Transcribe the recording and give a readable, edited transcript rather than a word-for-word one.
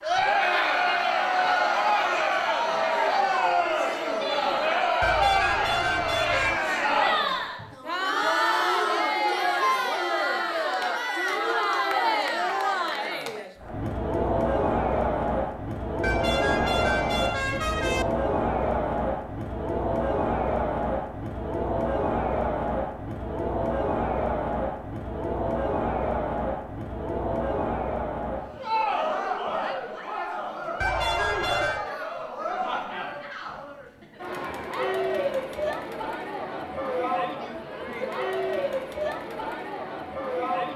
(no speech)